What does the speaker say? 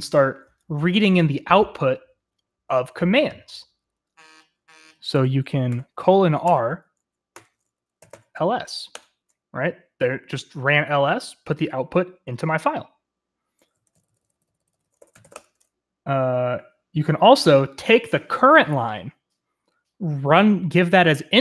start reading in the output of commands. So you can :r ls, right? There, just ran ls, put the output into my file. You can also take the current line, give that as